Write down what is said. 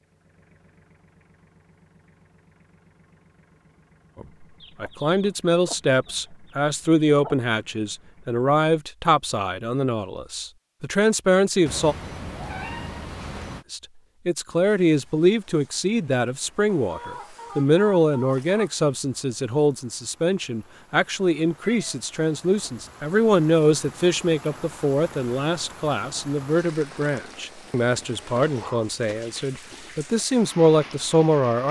I climbed its metal steps, passed through the open hatches, and arrived topside on the Nautilus. The transparency of salt... Its clarity is believed to exceed that of spring water. The mineral and organic substances it holds in suspension actually increase its translucence. Everyone knows that fish make up the fourth and last class in the vertebrate branch. Master's pardon, Conseil answered, but this seems more like the Sommerard